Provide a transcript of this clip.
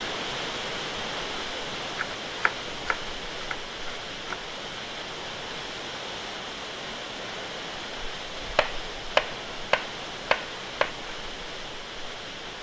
(no speech)